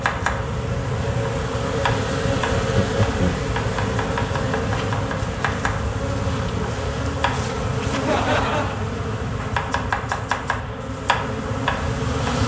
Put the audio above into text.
(no speech)